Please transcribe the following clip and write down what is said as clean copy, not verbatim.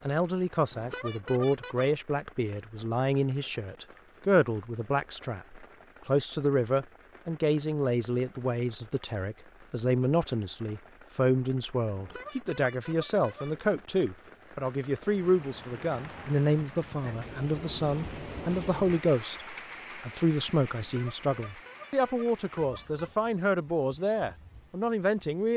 An elderly Cossack with a broad greyish-black beard was lying in his shirt, girdled with a black strap, close to the river and gazing lazily at the waves of the Terek as they monotonously foamed and swirled. "Keep the dagger for yourself, and the coat too, but I'll give you 3 roubles for the gun." "In the name of the Father, and of the Son, and of the Holy Ghost," and through the smoke I see him struggling. "The upper watercourse, there's a fine herd of boars there. I'm not inventing, really.